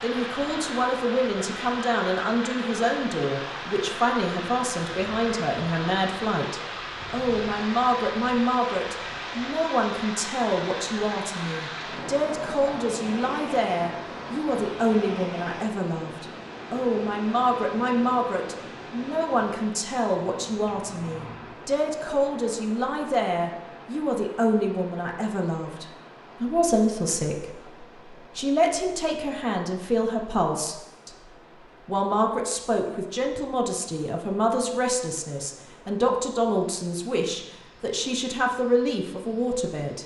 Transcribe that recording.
Then he called to one of the women to come down and undo his own door, which Fanny had fastened behind her in her mad flight. "Oh, my Margaret, no one can tell what you are to me. Dead cold as you lie there, you are the only woman I ever loved. Oh, my Margaret, no one can tell what you are to me. Dead cold as you lie there, you are the only woman I ever loved." I was a little sick. She let him take her hand and feel her pulse, while Margaret spoke with gentle modesty of her mother's restlessness and Dr. Donaldson's wish that she should have the relief of a waterbed.